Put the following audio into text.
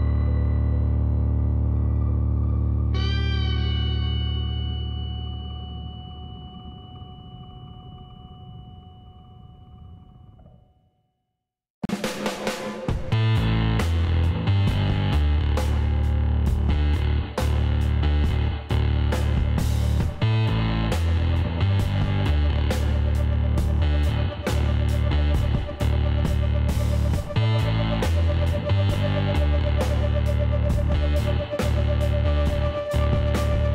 (no speech)